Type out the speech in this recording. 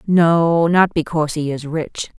No, not because he is rich.